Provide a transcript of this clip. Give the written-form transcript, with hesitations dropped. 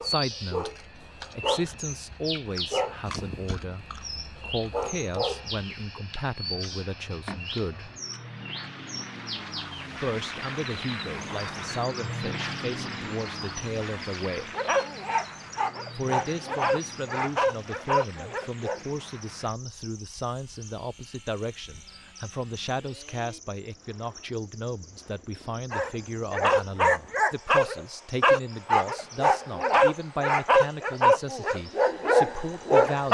Side note, existence always has an order, called chaos when incompatible with a chosen good. First, under the He-Goat lies the southern fish facing towards the tail of the whale. For it is from this revolution of the firmament, from the course of the sun through the signs in the opposite direction, and from the shadows cast by equinoctial gnomons that we find the figure of Annalena. The process, taken in the gross, does not, even by mechanical necessity, support the value